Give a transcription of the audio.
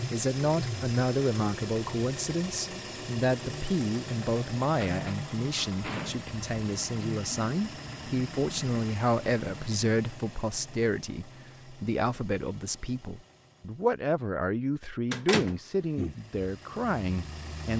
Is it not another remarkable coincidence, that the P in both Maya and Phoenician should contain this singular sign? He fortunately, however, preserved for posterity the alphabet of this people. "Whatever are you three doing, sitting there crying, and